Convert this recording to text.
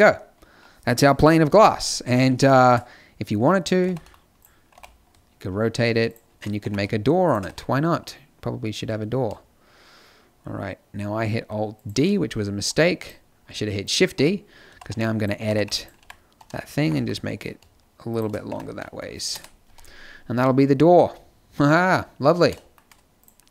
go. That's our plane of glass. And if you wanted to, you could rotate it and you could make a door on it. Why not? Probably should have a door. All right, now I hit Alt-D, which was a mistake. I should have hit Shift-D, because now I'm going to edit that thing and just make it a little bit longer that ways. And that'll be the door. Haha, lovely.